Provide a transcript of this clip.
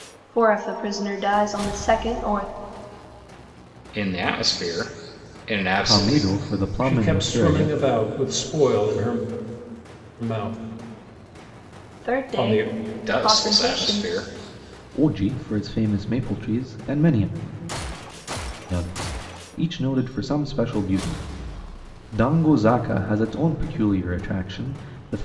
Or if the prisoner dies on the second or... in the atmosphere, in an absolute... She kept swimming about with spoil in her mouth. Third day, on the Dust's atmosphere. Orgy for its famous maple trees, and many others, each noted for some special beauty. Dango Zaka has its own peculiar attraction,